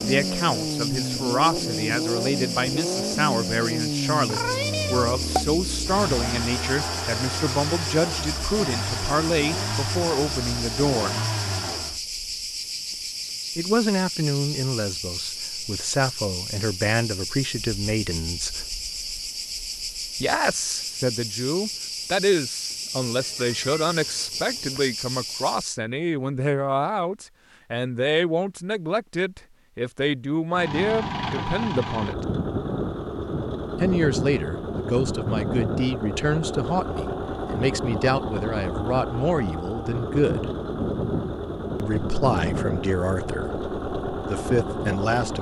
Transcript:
The accounts of his ferocity as related by Mrs. Sowerberry and Charlotte were of so startling a nature that Mr. Bumble judged it prudent to parley before opening the door. It was an afternoon in Lesbos, with Sappho and her band of appreciative maidens. "Yes," said the Jew, "that is, unless they should unexpectedly come across any when they are out, and they won't neglect it. If they do, my dear, depend upon it." 10 years later, the ghost of my good deed returns to haunt me, and makes me doubt whether I have wrought more evil than good. Reply from Dear Arthur. The 5th and last